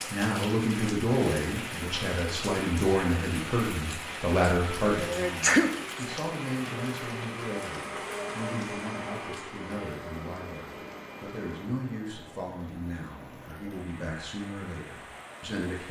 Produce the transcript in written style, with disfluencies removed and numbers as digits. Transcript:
Now, looking through the doorway, which had a sliding door and a heavy curtain, the latter parted. He saw the man glancing over the other, moving from one object to another on the Bible. But there is no use of following him now, for he will be back sooner or later. Representative